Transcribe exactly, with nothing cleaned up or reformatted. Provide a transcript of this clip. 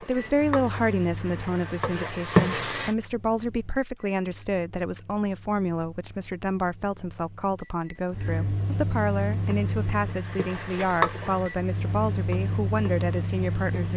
There was very little heartiness in the tone of this invitation, and Mister Balderby perfectly understood that it was only a formula which Mister Dunbar felt himself called upon to go through. Of the parlour, and into a passage leading to the yard, followed by Mister Balderby, who wondered at his senior partner's